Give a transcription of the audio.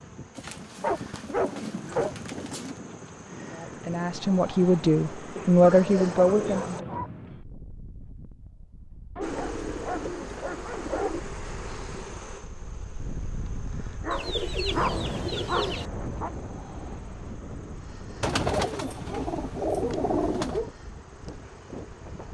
And asked him what he would do, and whether he would go with them.